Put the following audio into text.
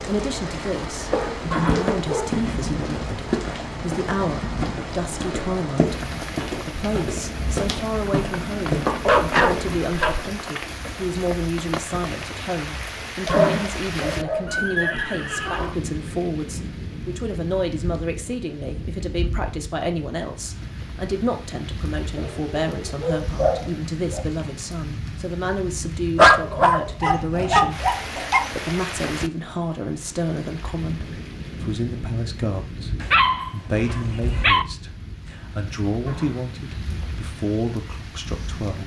In addition to this, and behind his teeth as he looked, was the hour, dusky twilight, a place so far away from home, comparatively unfrequented. He was more than usually silent at home, employing his evenings in a continual pace backwards and forwards, which would have annoyed his mother exceedingly if it had been practised by anyone else, and did not tend to promote any forbearance on her part, even to this beloved son. So the manner was subdued to a quiet deliberation, but the matter was even harder and sterner than common. It was in the palace gardens, and bade him make haste, and draw what he wanted before the clock struck 12.